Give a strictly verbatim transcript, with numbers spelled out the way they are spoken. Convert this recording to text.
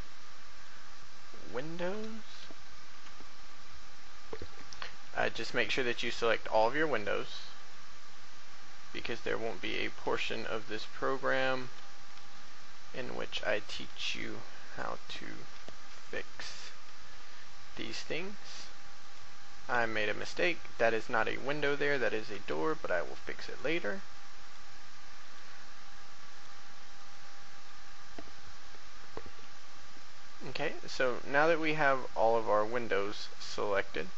Windows. Uh, just make sure that you select all of your windows, because there won't be a portion of this program in which I teach you how to fix these things. I made a mistake. That is not a window there, that is a door, but I will fix it later. Okay, so now that we have all of our windows selected,